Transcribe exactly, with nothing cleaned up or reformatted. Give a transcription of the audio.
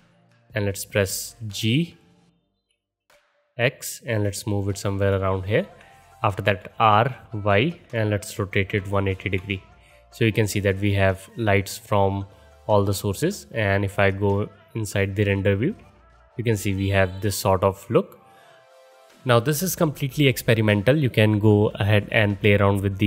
and let's press G, X, and let's move it somewhere around here. After that R, Y, and let's rotate it one hundred eighty degree. So you can see that we have lights from all the sources, and if I go inside the render view, you can see we have this sort of look. Now this is completely experimental. You can go ahead and play around with the